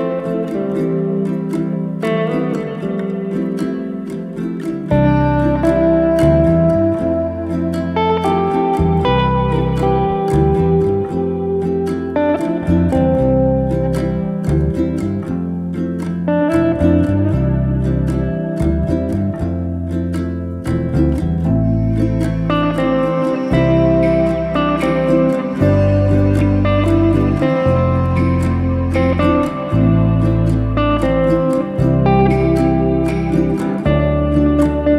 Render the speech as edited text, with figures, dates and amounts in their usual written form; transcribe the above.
(no speech)